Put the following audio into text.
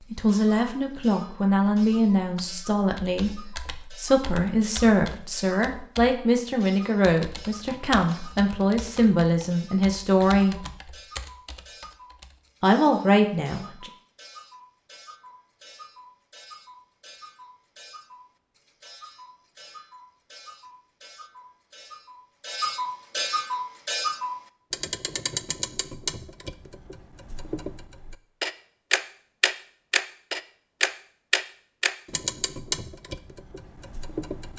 It was 11 o'clock when Allenby announced stolidly, "Supper is served, sir." Like Mr. Ringarood, Mr. Camp employs symbolism in his story. "I'm all right now."